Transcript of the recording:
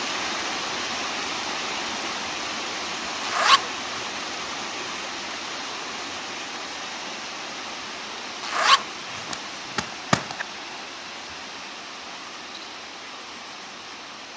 (no speech)